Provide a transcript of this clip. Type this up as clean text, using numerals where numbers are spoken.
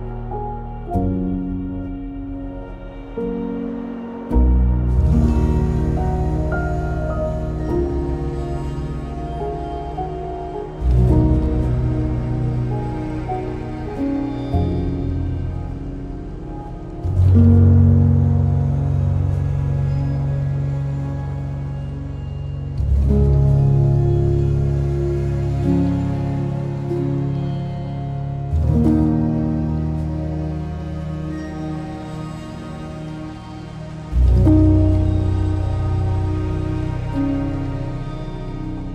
(no speech)